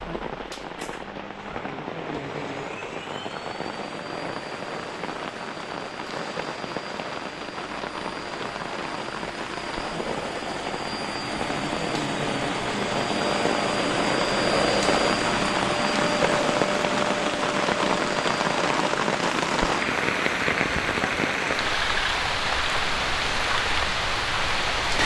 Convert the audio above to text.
(no speech)